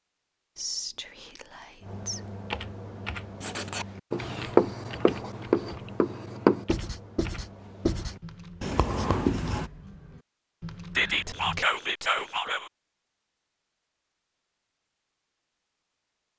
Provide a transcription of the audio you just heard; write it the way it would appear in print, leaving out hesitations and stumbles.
Street lights. Delete Marco Vito Haro.